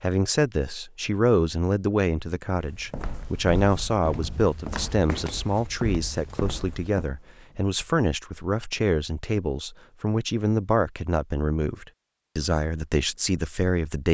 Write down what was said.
Having said this, she rose and led the way into the cottage, which I now saw was built of the stems of small trees set closely together, and was furnished with rough chairs and tables from which even the bark had not been removed. I desired that they should see the Fairy of the